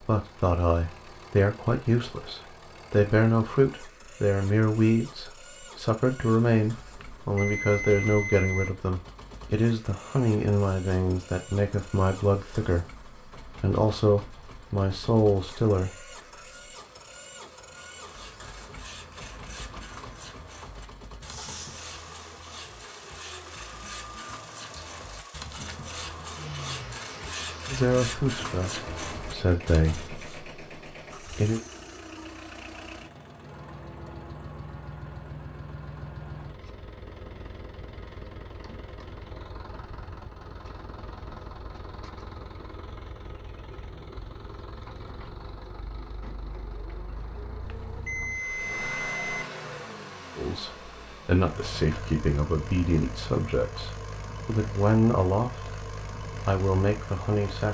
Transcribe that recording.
But, thought I, they are quite useless. They bear no fruit. They are mere weeds, suffered to remain only because there is no getting rid of them. It is the honey in my veins that maketh my blood thicker, and also my soul stiller. Zarathustra, said they, it is and not the safekeeping of obedient subjects, that when aloft I will make the honey sacrifice.